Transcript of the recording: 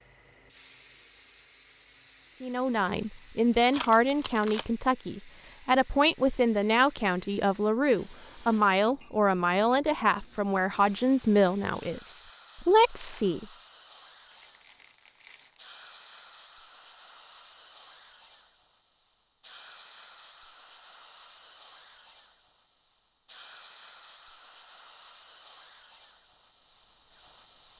1909, in then Hardin County, Kentucky, at a point within the now county of LaRue, a mile or a mile and a half from where Hodgins Mill now is. Let's see.